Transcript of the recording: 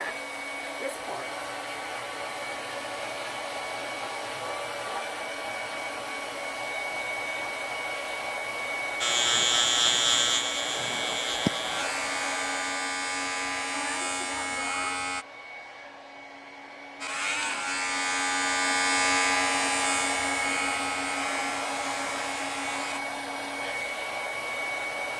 this point.